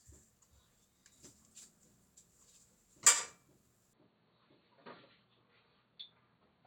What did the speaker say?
(no speech)